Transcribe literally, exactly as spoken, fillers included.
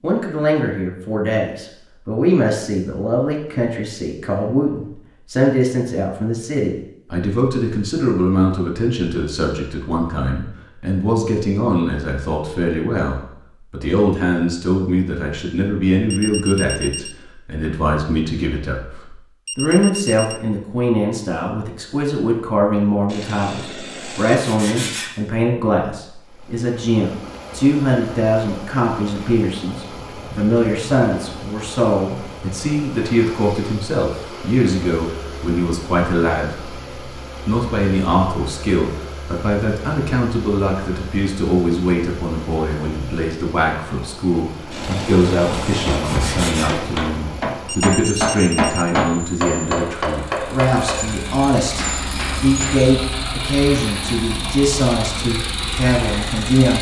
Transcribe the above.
One could linger here for days, but we must see the lovely country seat called Wootton, some distance out from the city. I devoted a considerable amount of attention to the subject at one time, and was getting on, as I thought, fairly well. But the old hands told me that I should never be any real good at it, and advised me to give it up. The room itself in the Queen Anne style, with exquisite wood carving marble tiles, brass ornaments, and painted glass, is a gem. Two hundred thousand copies of Peterson's familiar sonnets were sold. It seemed that he had caught it himself, years ago, when he was quite a lad. Not by any art or skill, but by that unaccountable luck that appears to always wait upon a boy when he plays the wag from school and goes out fishing on a sunny afternoon, with a bit of string tied on to the end of a tree. Ralph's the honest, he gave occasion to the dishonest to cavil and condemn.